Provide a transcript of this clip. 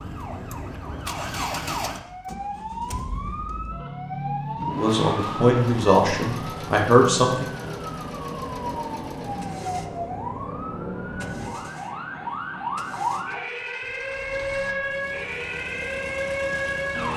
Was on the point of exhaustion. I heard something.